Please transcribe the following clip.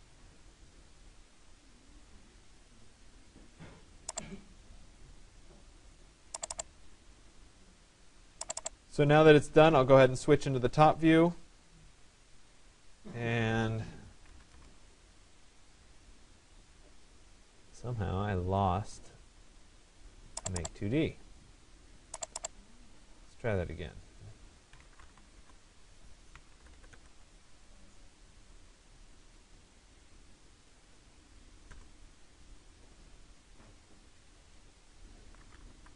So now that it's done, I'll go ahead and switch into the top view. And somehow I lost Make 2D. Let's try that again.